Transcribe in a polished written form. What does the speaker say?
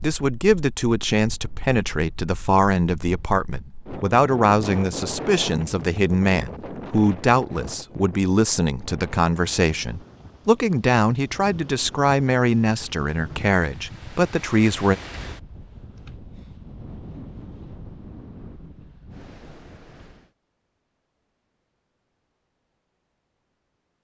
This would give the two a chance to penetrate to the far end of the apartment without arousing the suspicions of the hidden man, who doubtless would be listening to the conversation. Looking down, he tried to descry Mary Nestor in her carriage, but the trees were...